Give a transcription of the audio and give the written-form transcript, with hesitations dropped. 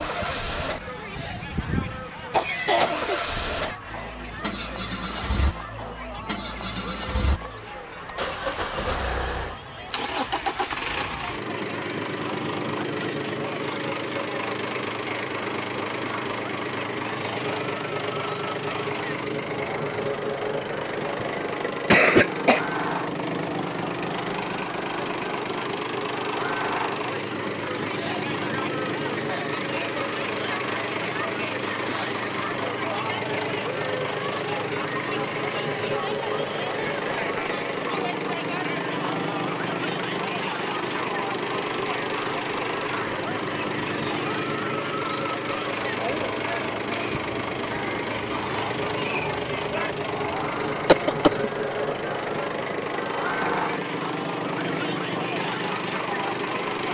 (no speech)